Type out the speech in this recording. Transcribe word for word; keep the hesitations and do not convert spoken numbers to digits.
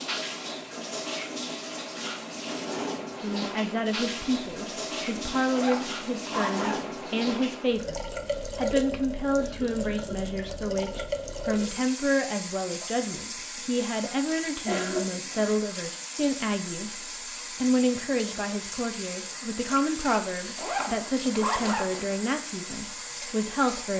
as that of his people, his parliaments, his sons, and his favorites, had been compelled to embrace measures for which, from temper as well as judgment, he had ever entertained the most settled aversion. In ague, and when encouraged by his courtiers with the common proverb that such a distemper during that season was health for